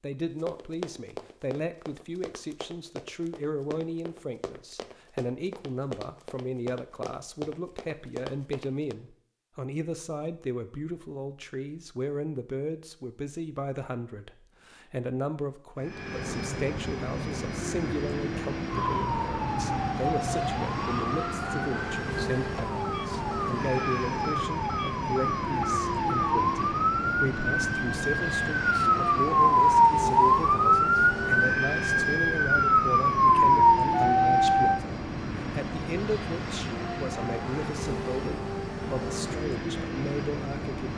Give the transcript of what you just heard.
They did not please me. They lacked, with few exceptions, the true Erewhonian frankness, and an equal number, from any other class, would have looked happier and better men. On either side there were beautiful old trees, wherein the birds were busy by the hundred, and a number of quaint but substantial houses of singularly comfortable appearance. They were situated in the midst of orchards and gardens, and gave me an impression of great peace and plenty. We passed through several streets of more or less considerable houses, and at last, turning around a corner, we came upon a large piazza, at the end of which was a magnificent building of a strange but noble architecture.